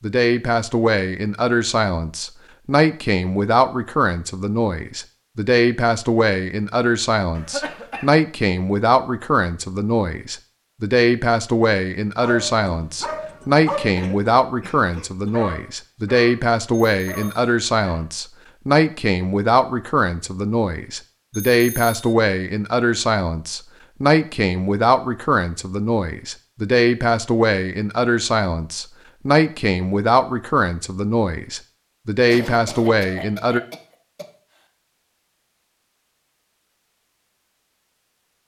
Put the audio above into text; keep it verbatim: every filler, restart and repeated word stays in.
The day passed away in utter silence. Night came without recurrence of the noise. The day passed away in utter silence. Night came without recurrence of the noise. The day passed away in utter silence. Night came without recurrence of the noise. The day passed away in utter silence. Night came without recurrence of the noise. The day passed away in utter silence. Night came without recurrence of the noise. The day passed away in utter silence. Night came without recurrence of the noise. The day passed away in utter